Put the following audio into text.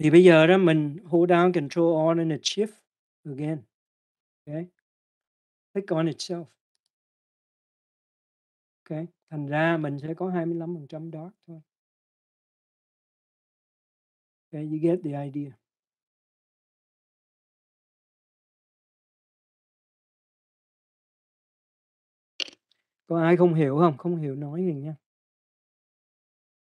Thì bây giờ đó mình hold down Control on and hit Shift again. Okay. Click on itself. Okay. Thành ra mình sẽ có 25% dark thôi. Okay, you get the idea. Có ai không hiểu không? Không hiểu nói gì nha.